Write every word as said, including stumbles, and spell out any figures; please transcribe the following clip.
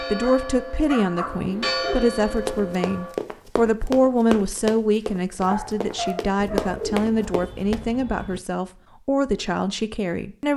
The dwarf took pity on the queen, but his efforts were vain, for the poor woman was so weak and exhausted that she died without telling the dwarf anything about herself or the child she carried.